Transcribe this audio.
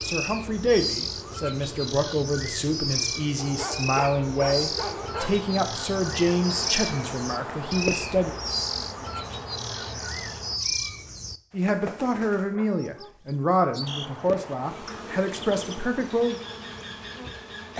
"Sir Humphry Davy," said Mr. Brooke over the soup in his easy smiling way, taking up Sir James Chettam's remark that he had bethought her of Amelia, and Rawdon, with a hoarse laugh, had expressed a perfect will